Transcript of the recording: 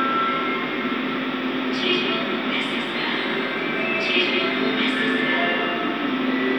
(no speech)